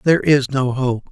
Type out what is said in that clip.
there is no hope.